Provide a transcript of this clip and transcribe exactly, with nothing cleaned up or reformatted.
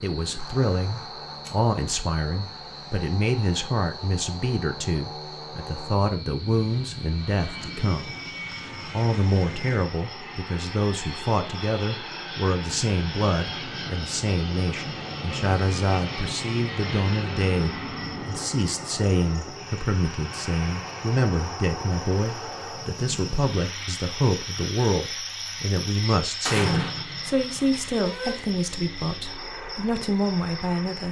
It was thrilling, awe-inspiring, but it made his heart miss a beat or two at the thought of the wounds and death to come. All the more terrible because those who fought together were of the same blood and the same nation. And Shahrazad perceived the dawn of day and ceased saying her permitted saying, "Remember, Dick, my boy, that this republic is the hope of the world, and that we must save it." So you see still, everything is to be bought, if not in one way, by another.